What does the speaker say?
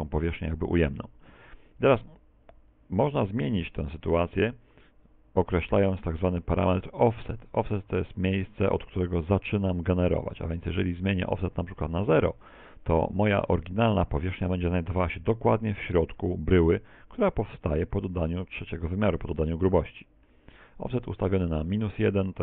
powierzchnię jakby ujemną. Teraz można zmienić tę sytuację, określając tak zwany parametr offset. Offset to jest miejsce, od którego zaczynam generować, a więc jeżeli zmienię offset na przykład na 0, to moja oryginalna powierzchnia będzie znajdowała się dokładnie w środku bryły, która powstaje po dodaniu trzeciego wymiaru, po dodaniu grubości. Offset ustawiony na -1 to